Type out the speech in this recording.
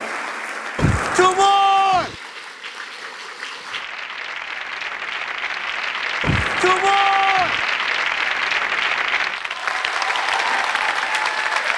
2 more! 2 more!